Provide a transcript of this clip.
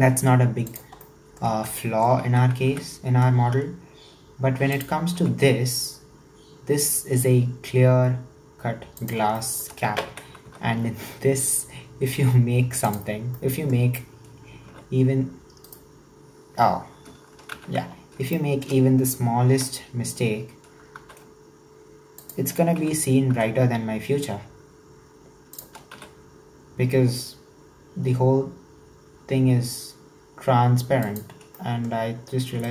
That's not a big flaw in our case, in our model. But when it comes to this is a clear cut glass cap, and this, if you make something, if you make even the smallest mistake, it's gonna be seen brighter than my future, because the whole thing is transparent. And I just realized